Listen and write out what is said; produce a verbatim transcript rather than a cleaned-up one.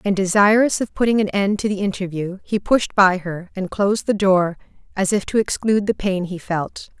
and desirous of putting an end to the interview, he pushed by her and closed the door as if to exclude the pain he felt.